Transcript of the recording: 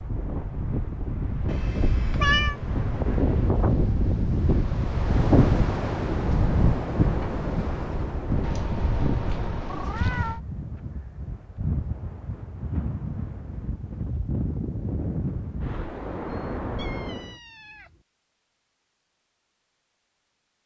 (no speech)